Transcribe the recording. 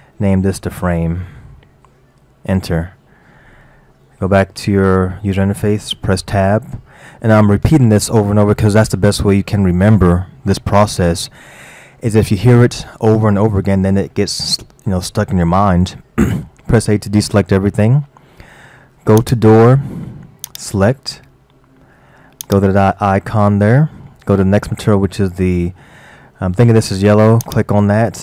Name this to frame. Enter. Go back to your user interface, press tab, and I'm repeating this over and over because that's the best way you can remember this process. Is if you hear it over and over again, then it gets stuck in your mind. Press A to deselect everything. Go to door, select, go to that icon there, go to the next material, which is the think of this as yellow, click on that,